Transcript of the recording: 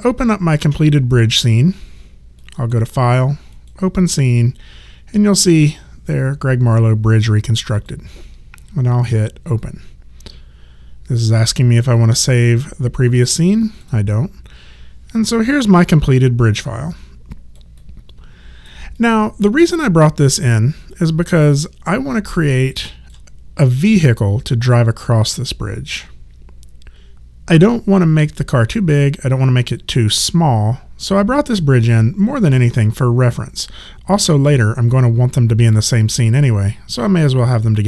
open up my completed bridge scene. I'll go to File, Open Scene, and you'll see there Greg Marlowe Bridge Reconstructed. And I'll hit Open. This is asking me if I want to save the previous scene. I don't. And so here's my completed bridge file. Now, the reason I brought this in is because I want to create a vehicle to drive across this bridge. I don't want to make the car too big. I don't want to make it too small. So I brought this bridge in more than anything for reference. Also later, I'm going to want them to be in the same scene anyway, so I may as well have them together.